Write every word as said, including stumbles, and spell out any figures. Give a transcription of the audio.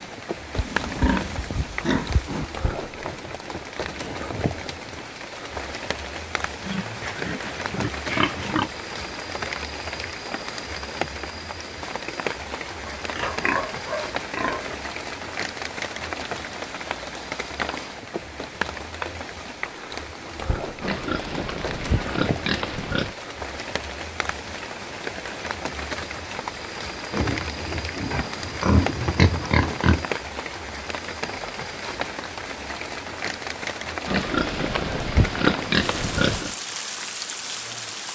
(no speech)